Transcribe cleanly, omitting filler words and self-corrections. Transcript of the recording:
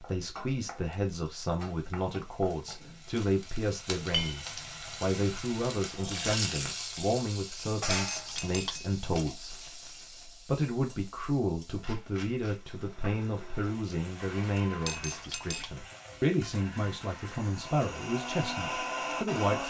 They squeezed the heads of some with knotted cords till they pierced their brains, while they threw others into dungeons swarming with serpents, snakes, and toads. But it would be cruel to put the reader to the pain of perusing the remainder of this description. Really seemed most like a common sparrow was chestnut, with a white